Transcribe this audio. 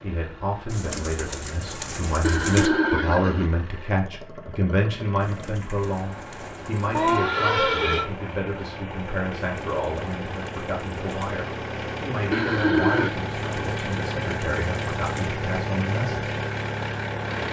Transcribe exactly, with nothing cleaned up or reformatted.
He had often been later than this, and when he missed the hour he meant to catch, the convention might have been prolonged. He might be exhausted and think it better to sleep in Paris after all, and have forgotten to wire. He might even have wired to Mister Phillips, and the secretary have forgotten to pass on the message.